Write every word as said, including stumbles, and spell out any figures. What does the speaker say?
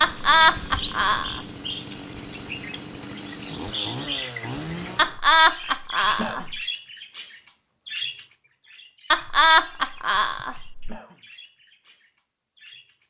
(no speech)